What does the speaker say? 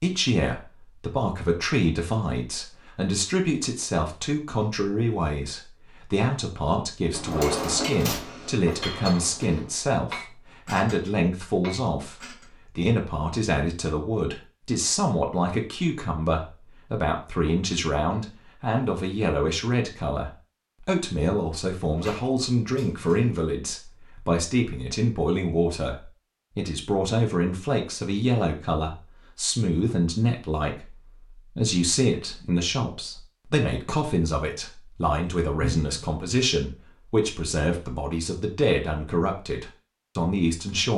Each year, the bark of a tree divides and distributes itself two contrary ways. The outer part gives towards the skin till it becomes skin itself, and at length falls off. The inner part is added to the wood. It is somewhat like a cucumber, about 3 inches round and of a yellowish red colour. Oatmeal also forms a wholesome drink for invalids by steeping it in boiling water. It is brought over in flakes of a yellow colour, smooth and net-like, as you see it in the shops. They made coffins of it, lined with a resinous composition, which preserved the bodies of the dead uncorrupted. On the eastern shore